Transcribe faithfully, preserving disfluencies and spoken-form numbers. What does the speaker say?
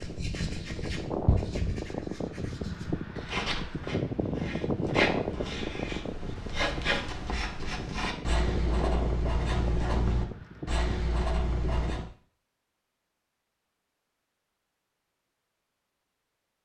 (no speech)